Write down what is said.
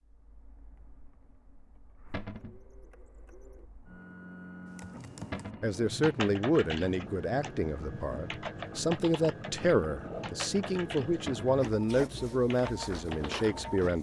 As there certainly would in any good acting of the part, something of that terror, the seeking for which is one of the notes of romanticism in Shakespeare and